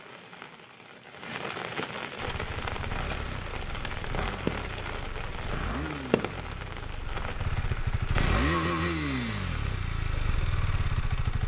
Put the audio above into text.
(no speech)